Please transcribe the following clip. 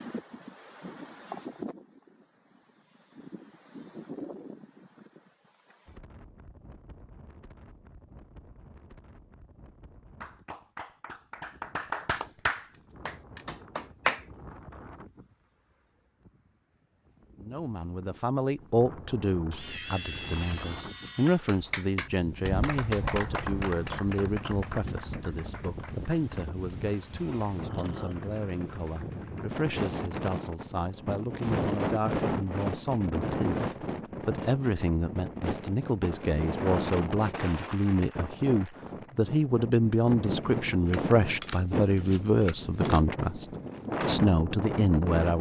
No man with a family ought to do, added the neighbour. In reference to these gentry, I may here quote a few words from the original preface to this book. The painter, who has gazed too long upon some glaring colour, refreshes his dazzled sight by looking upon a darker and more sombre tint. But everything that met Mr. Nickleby's gaze wore so black and gloomy a hue that he would have been beyond description refreshed by the very reverse of the contrast. Snow to the inn where I